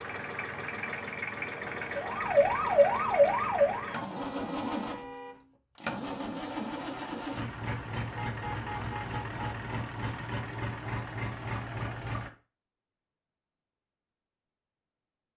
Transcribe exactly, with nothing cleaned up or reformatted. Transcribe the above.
(no speech)